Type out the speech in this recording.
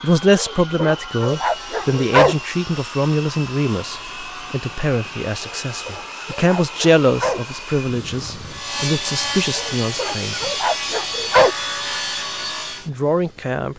It was less problematical than the ancient treatment of Romulus and Remus, and apparently as successful. The camp was jealous of its privileges and looked suspiciously on strangers. In Roaring Camp